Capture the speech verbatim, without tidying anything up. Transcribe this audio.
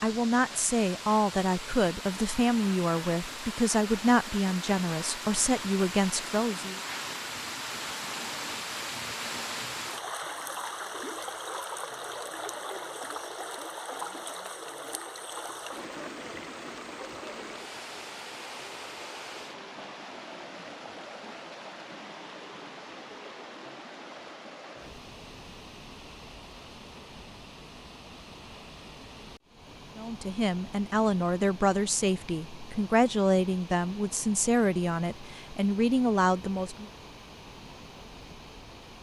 I will not say all that I could of the family you are with, because I would not be ungenerous or set you against those you... to him and Eleanor their brother's safety, congratulating them with sincerity on it, and reading aloud the most